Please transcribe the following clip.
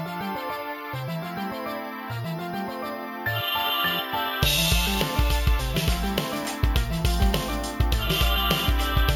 (no speech)